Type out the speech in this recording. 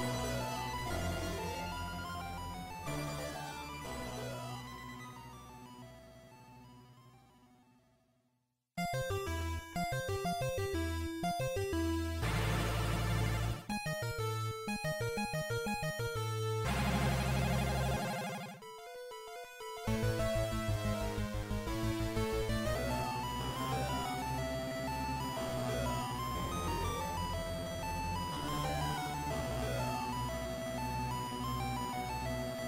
(no speech)